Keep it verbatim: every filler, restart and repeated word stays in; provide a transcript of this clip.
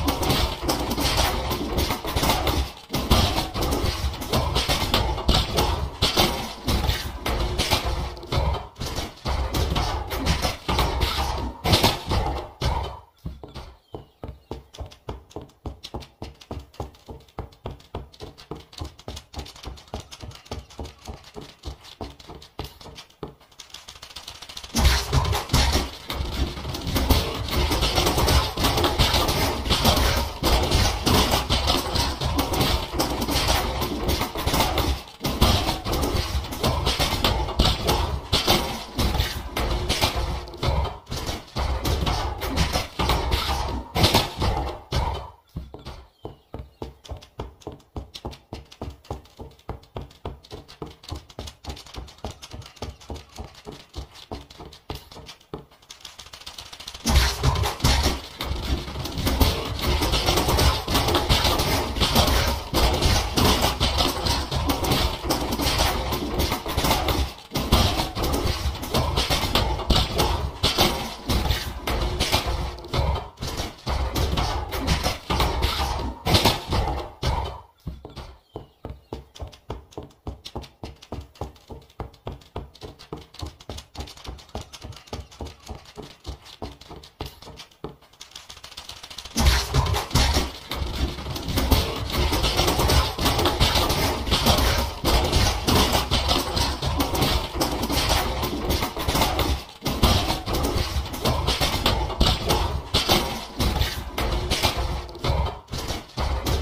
(no speech)